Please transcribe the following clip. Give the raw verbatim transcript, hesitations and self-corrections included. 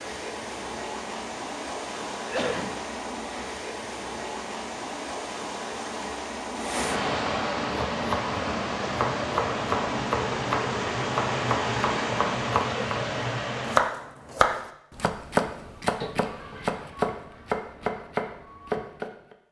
(no speech)